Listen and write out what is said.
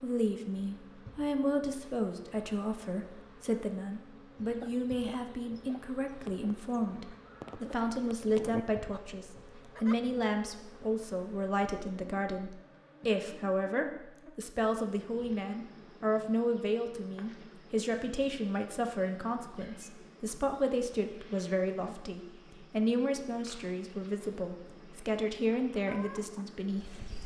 "Believe me, I am well disposed at your offer," said the nun, "but you may have been incorrectly informed." The fountain was lit up by torches, and many lamps also were lighted in the garden. "If, however, the spells of the holy man are of no avail to me, his reputation might suffer in consequence." The spot where they stood was very lofty, and numerous monasteries were visible, scattered here and there in the distance beneath.